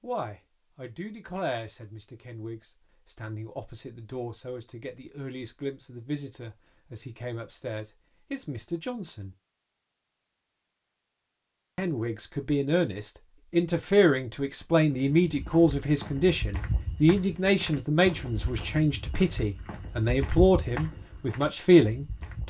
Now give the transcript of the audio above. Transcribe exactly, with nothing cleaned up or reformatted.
"Why, I do declare," said Mister Kenwigs, standing opposite the door so as to get the earliest glimpse of the visitor as he came upstairs, "it's Mister Johnson." Kenwigs could be in earnest. Interfering to explain the immediate cause of his condition, the indignation of the matrons was changed to pity, and they implored him, with much feeling,